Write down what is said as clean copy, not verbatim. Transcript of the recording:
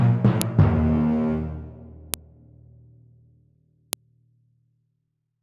(no speech)